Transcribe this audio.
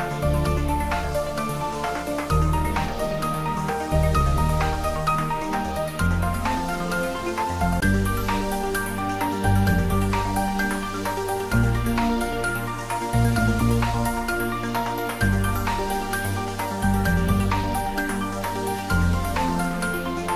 (no speech)